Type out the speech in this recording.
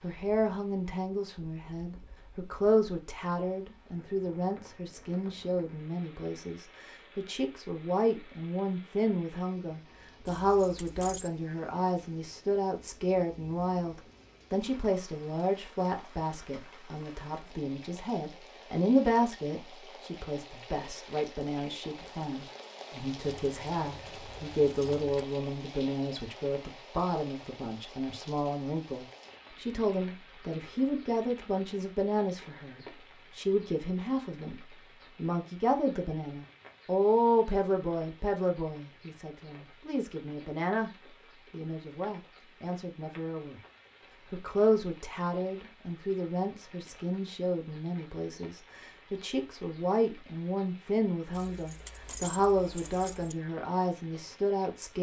Her hair hung in tangles from her head, her clothes were tattered, and through the rents her skin showed in many places. Her cheeks were white and worn thin with hunger. The hollows were dark under her eyes, and they stood out scared and wild. Then she placed a large flat basket on the top of the image's head, and in the basket she placed the best ripe bananas she could find. When he took his half, he gave the little old woman the bananas which grow at the bottom of the bunch and are small and wrinkled. She told him that if he would gather the bunches of bananas for her, she would give him half of them. The monkey gathered the banana. "Oh, peddler boy, he said to him, please give me a banana." The image of wax answered never a word. Her clothes were tattered, and through the rents her skin showed in many places. Her cheeks were white and worn thin with hunger. The hollows were dark under her eyes, and they stood out scared